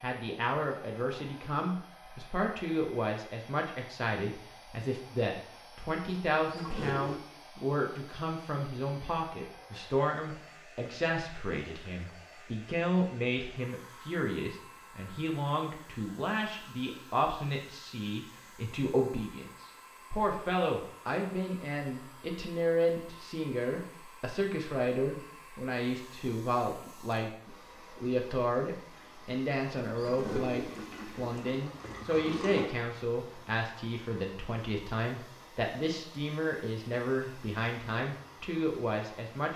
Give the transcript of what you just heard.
Had the hour of adversity come, Passepartout was as much excited as if the £20,000 were to come from his own pocket. The storm exasperated him. The gale made him furious, and he longed to lash the obstinate sea into obedience. Poor fellow! I've been an itinerant singer, a circus rider, when I used to vault like Leotard and dance on a rope like London. So you say, Counsel, asked he for the 20th time, that this steamer is never behind time? Too was as much